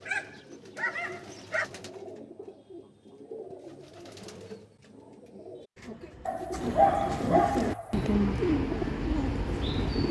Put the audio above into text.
Okay.